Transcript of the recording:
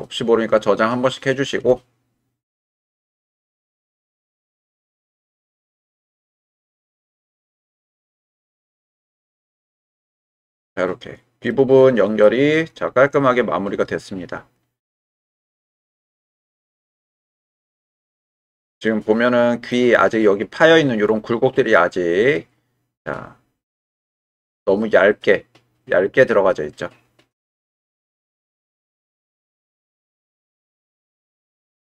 혹시 모르니까 저장 한 번씩 해주시고, 자, 이렇게 뒷부분 연결이 자 깔끔하게 마무리가 됐습니다. 지금 보면은 귀 아직 여기 파여 있는 이런 굴곡들이 아직 자 너무 얇게 들어가져 있죠.